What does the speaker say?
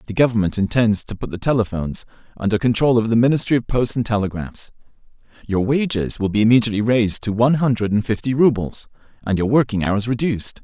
The government intends to put the telephones under control of the Ministry of Posts and Telegraphs. Your wages will be immediately raised to 150 rubles, and your working hours reduced.